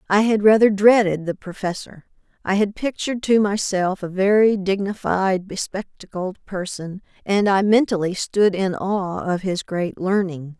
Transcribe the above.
I had rather dreaded the professor. I had pictured to myself a very dignified, bespectacled person, and I mentally stood in awe of his great learning.